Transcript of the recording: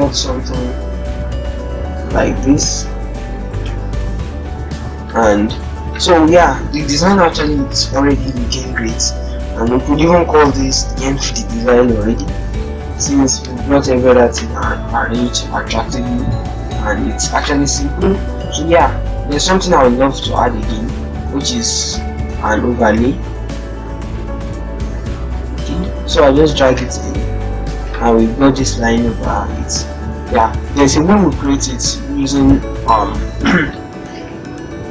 something like this. And so yeah, the design actually is already looking great, and we could even call this the end of the design already, since we brought every other thing arranged attractively and it's actually simple. So yeah, there's something I would love to add again, which is an overlay. Okay, so I just drag it in and we've got this line over it. Yeah, there's a way we create it using